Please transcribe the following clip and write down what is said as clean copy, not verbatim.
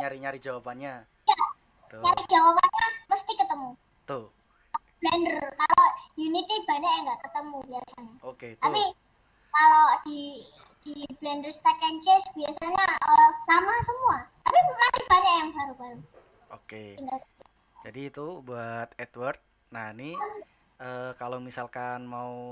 nyari-nyari jawabannya. Ya, nyari jawabannya mesti ketemu. Tuh. Blender, kalau Unity banyak yang nggak ketemu biasanya. Oke, tuh. Tapi kalau di Blender Stack and Chase biasanya lama semua. Tapi masih banyak yang baru-baru. Oke. Jadi itu buat Edward. Nah, ini kalau misalkan mau